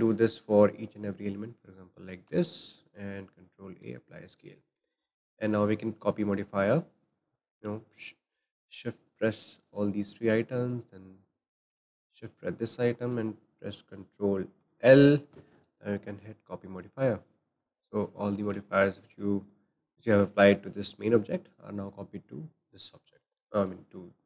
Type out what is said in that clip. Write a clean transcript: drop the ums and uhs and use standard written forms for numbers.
do this for each and every element, for example like this, and Control A, apply scale. And now we can copy modifier, shift press all these 3 items, and shift press this item and press Control L, and we can hit copy modifier. So all the modifiers which you have applied to this main object are now copied to this object, to